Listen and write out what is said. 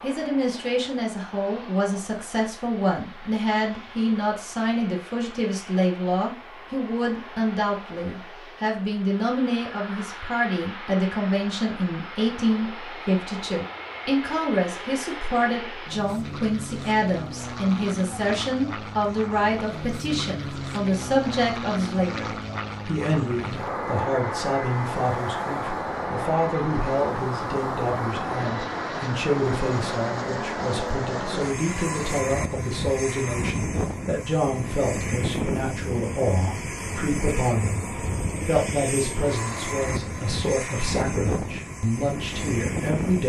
His administration as a whole was a successful one, and had he not signed the fugitive slave law, he would undoubtedly have been the nominee of his party at the convention in 1852. In Congress, he supported John Quincy Adams in his assertion of the right of petition on the subject of slavery. He envied the hard-sobbing father's grief, the father who held his dead daughter's hand and showed a face on which was printed so deep in the terror of the soul's emotion that John felt a supernatural awe creep upon him, felt that his presence was a sort of sacrilege, munched here every day